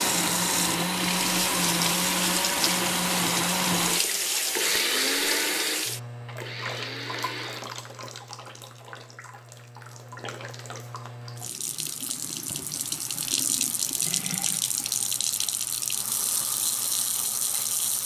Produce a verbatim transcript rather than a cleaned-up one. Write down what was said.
(no speech)